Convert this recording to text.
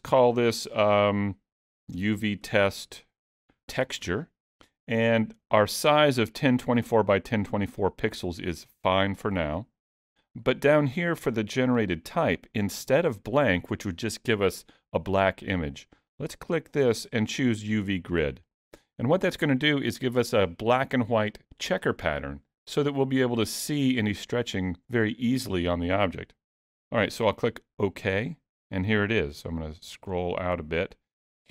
call this UV test texture. And our size of 1024 by 1024 pixels is fine for now. But down here for the generated type, instead of blank, which would just give us a black image, let's click this and choose UV grid. And what that's going to do is give us a black and white checker pattern so that we'll be able to see any stretching very easily on the object. All right, so I'll click OK, and here it is. So I'm going to scroll out a bit.